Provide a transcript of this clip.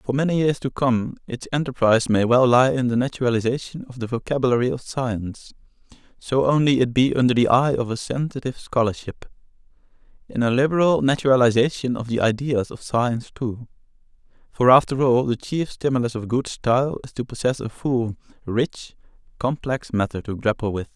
For many years to come, its enterprise may well lie in the naturalization of the vocabulary of science, so only it be under the eye of a sensitive scholarship, in a liberal naturalization of the ideas of science too. For after all, the chief stimulus of good style is to possess a full, rich, complex matter to grapple with.